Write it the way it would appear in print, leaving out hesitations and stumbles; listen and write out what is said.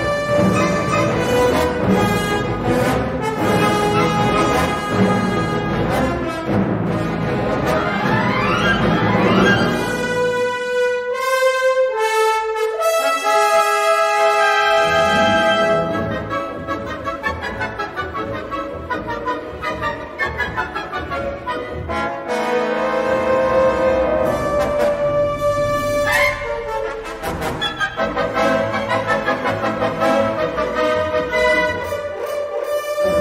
(no speech)